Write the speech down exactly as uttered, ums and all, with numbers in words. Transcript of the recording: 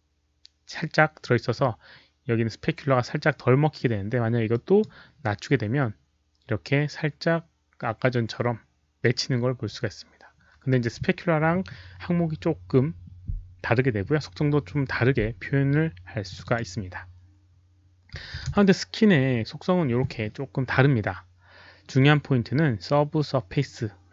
살짝 들어있어서 여기는 스페큘러가 살짝 덜 먹히게 되는데, 만약에 이것도 낮추게 되면 이렇게 살짝 아까 전처럼 맺히는 걸 볼 수가 있습니다. 근데 이제 스페‌큘러랑 항목이 조금 다르게 되고요. 속성도 좀 다르게 표현을 할 수가 있습니다. 그런데 스킨의 속성은 이렇게 조금 다릅니다. 중요한 포인트는 서브 서페이스